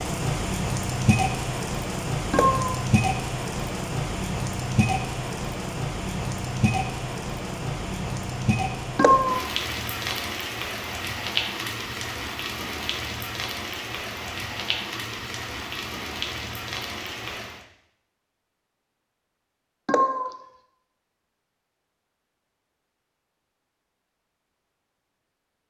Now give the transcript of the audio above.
(no speech)